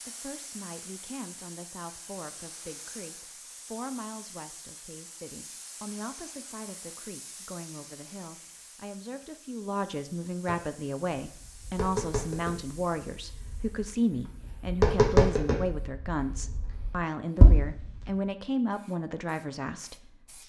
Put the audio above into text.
The first night we camped on the South Fork of Big Creek, 4 miles west of Hays City. On the opposite side of the creek, going over the hill, I observed a few lodges moving rapidly away, and also some mounted warriors, who could see me, and who kept blazing away with their guns. While in the rear, and when it came up, one of the drivers asked,